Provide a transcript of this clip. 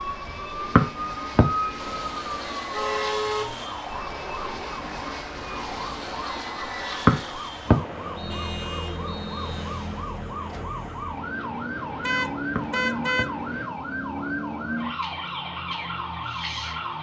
(no speech)